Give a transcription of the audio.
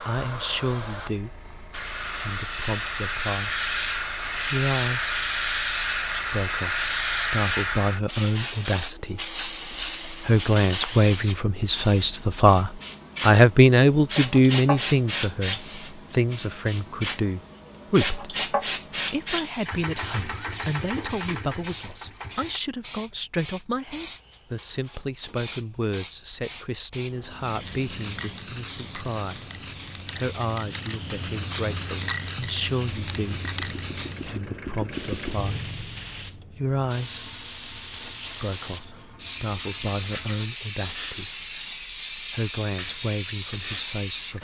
I am sure you do, came the prompt reply. Yes. She broke off, startled by her own audacity, her glance wavering from his face to the fire. I have been able to do many things for her, things a friend could do. Rupert, if I had been at home and they told me Bubba was lost, I should have gone straight off my head. The simply spoken words set Christina's heart beating with innocent pride. Her eyes looked at him gratefully. I'm sure you do, came the prompt reply. Your eyes. She broke off, startled by her own audacity, her glance wavering from his face to the